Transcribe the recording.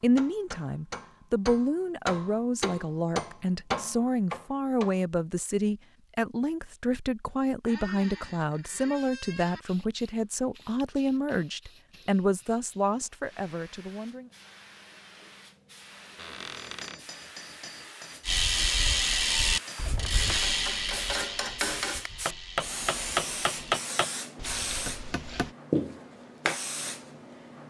In the meantime, the balloon arose like a lark and, soaring far away above the city, at length drifted quietly behind a cloud similar to that from which it had so oddly emerged, and was thus lost forever to the wondering...